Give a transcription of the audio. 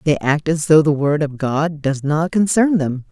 They act as though the Word of God does not concern them.